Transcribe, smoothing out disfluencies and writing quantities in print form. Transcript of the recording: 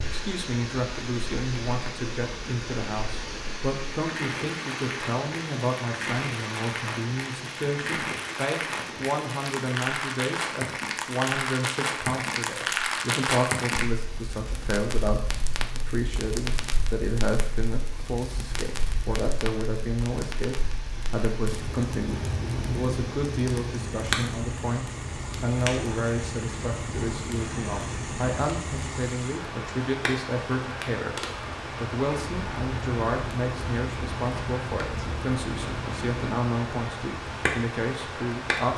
Excuse me, interrupted Lucian, who wanted to get into the house. But don't you think you could tell me about my friend in a more convenient situation? Pay 190 days at 106 pounds per day. It's impossible to listen to such a tale without appreciating that it has been a close escape, or that there would have been no escape had the quest continued. There was a good deal of discussion on the point, and no very satisfactory solution of. I unhesitatingly attribute this effort to Taylor, but Wilson and Gerard make Smears responsible for it. Then Susan, as yet an unknown quantity, in the case, grew up